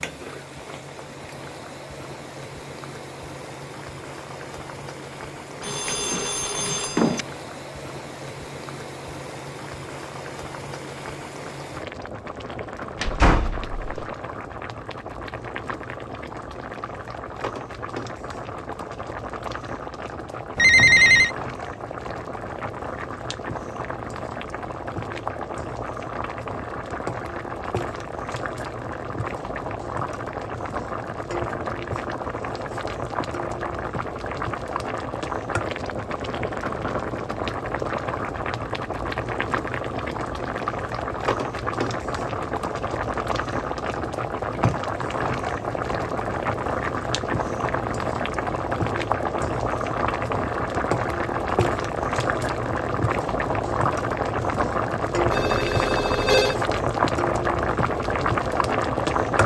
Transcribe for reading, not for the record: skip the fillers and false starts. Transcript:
(no speech)